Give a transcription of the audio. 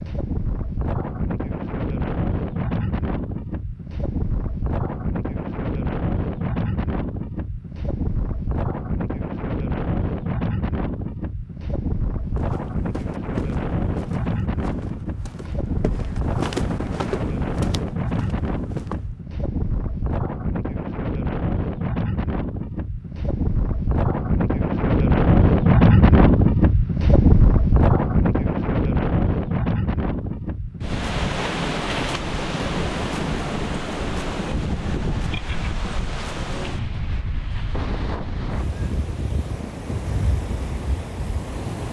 (no speech)